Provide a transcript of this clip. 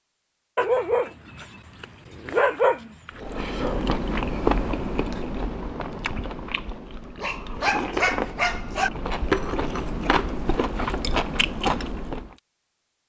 (no speech)